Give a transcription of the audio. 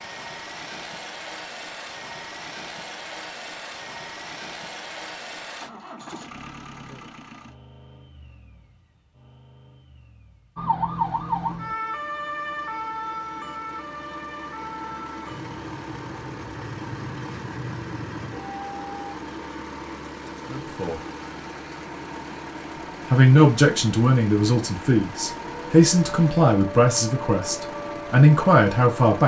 Having no objection to earning the resultant fees, hastened to comply with Bryce's request, and inquired how far back